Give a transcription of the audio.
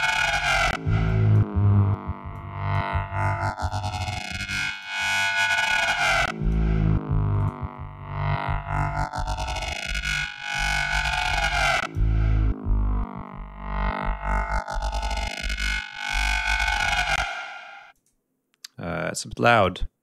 It's a bit loud.